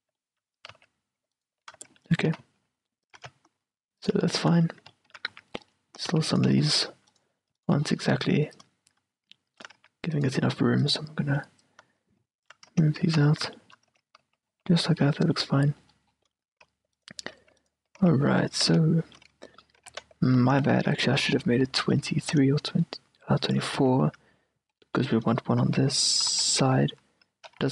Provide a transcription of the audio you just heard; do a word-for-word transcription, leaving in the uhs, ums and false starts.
Okay. So that's fine. Still some of these aren't exactly giving us enough room, so I'm gonna move these out. Just like that, that looks fine. Alright, so my bad, actually I should have made it twenty-three or twenty, uh, twenty-four, because we want one on this side.